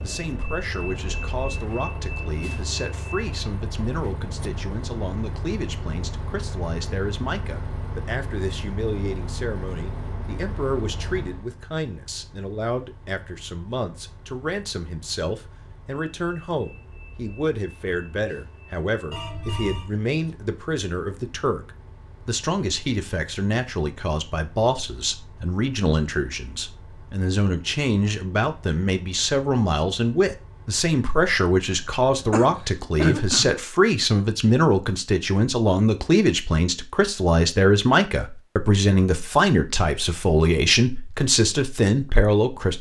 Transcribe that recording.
The same pressure which has caused the rock to cleave has set free some of its mineral constituents along the cleavage planes to crystallize there as mica. But after this humiliating ceremony, the emperor was treated with kindness and allowed, after some months, to ransom himself and return home. He would have fared better, however, if he had remained the prisoner of the Turk. The strongest heat effects are naturally caused by bosses and regional intrusions, and the zone of change about them may be several miles in width. The same pressure which has caused the rock to cleave has set free some of its mineral constituents along the cleavage planes to crystallize there as mica. Representing the finer types of foliation consist of thin, parallel crystals